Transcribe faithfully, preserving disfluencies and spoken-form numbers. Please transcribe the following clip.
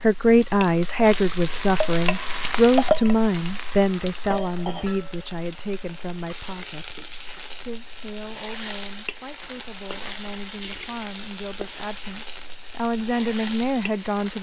Her great eyes, haggard with suffering, rose to mine, then they fell on the bead which I had taken from my pocket. His hale old man, quite capable of managing the farm in Gilbert's absence. Alexander McNair had gone to